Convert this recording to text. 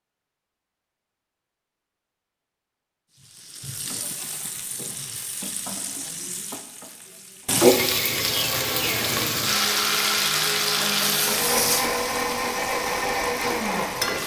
(no speech)